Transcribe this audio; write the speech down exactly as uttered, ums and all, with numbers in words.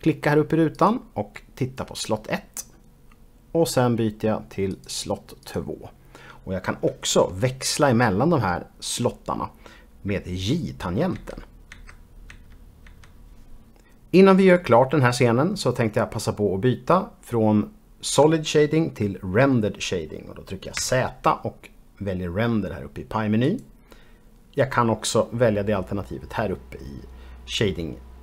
Klicka här upp i rutan och titta på slott ett. Och sen byter jag till slott två. Och jag kan också växla emellan de här slottarna med J-tangenten. Innan vi gör klart den här scenen så tänkte jag passa på att byta från Solid Shading till Rendered Shading. Och då trycker jag Z och väljer Render här uppe i Pie-menyn. Jag kan också välja det alternativet här uppe i Shading